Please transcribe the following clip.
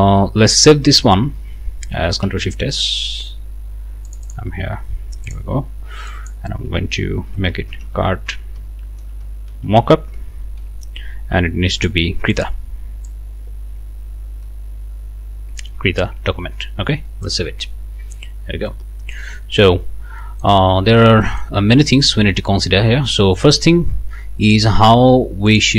Let's save this one as Ctrl+Shift+S. I'm here. Here we go. And I'm going to make it cart mockup, and it needs to be Krita document. Okay, let's save it. There we go. So there are many things we need to consider here. So first thing is how we should